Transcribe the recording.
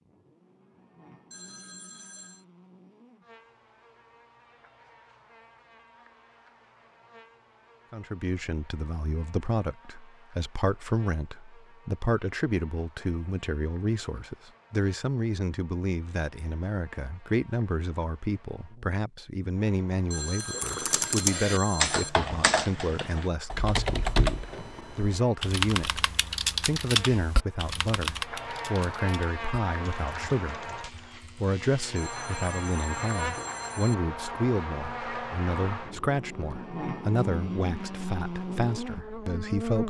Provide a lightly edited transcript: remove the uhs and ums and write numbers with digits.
Contribution to the value of the product, as part from rent, the part attributable to material resources. There is some reason to believe that in America, great numbers of our people, perhaps even many manual laborers, would be better off if they bought simpler and less costly food. The result is a unit. Think of a dinner without butter, or a cranberry pie without sugar, or a dress suit without a linen collar. One group squealed more, another scratched more, another waxed fat faster, as he felt